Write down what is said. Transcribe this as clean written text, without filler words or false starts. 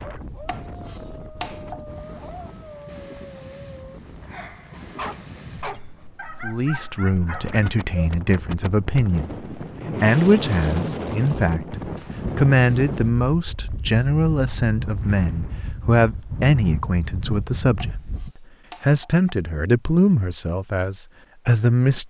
Least room to entertain a difference of opinion, and which has, in fact, commanded the most general assent of men who have any acquaintance with the subject, has tempted her to plume herself as the Miss